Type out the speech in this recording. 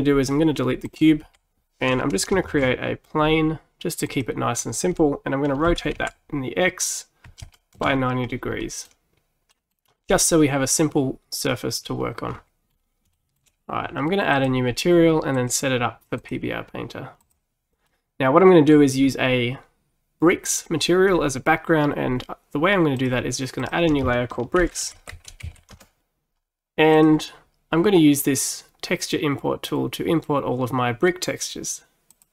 do is I'm going to delete the cube, and I'm just going to create a plane just to keep it nice and simple, and I'm going to rotate that in the X by 90 degrees, just so we have a simple surface to work on. Alright, I'm going to add a new material and then set it up for PBR Painter. Now what I'm going to do is use a bricks material as a background, and the way I'm going to do that is just going to add a new layer called bricks, and I'm going to use this texture import tool to import all of my brick textures.